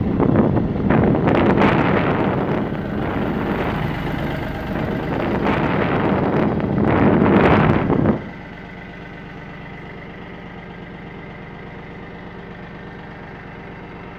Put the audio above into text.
(no speech)